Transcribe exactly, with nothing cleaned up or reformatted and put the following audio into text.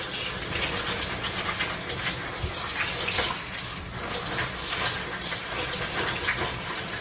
(no speech)